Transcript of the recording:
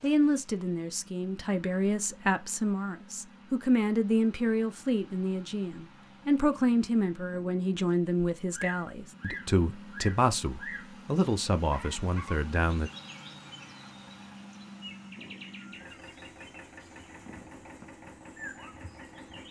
They enlisted in their scheme Tiberius Apsimarus, who commanded the imperial fleet in the Aegean, and proclaimed him emperor when he joined them with his galleys. To Tibasu, a little sub-office 1/3 down the...